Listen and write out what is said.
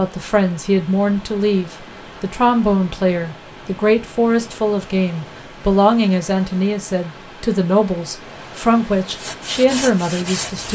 about the friends he had mourned to leave, the trombone player, the great forest full of game, belonging, as Ántonia said, to the nobles, from which she and her mother used to steal.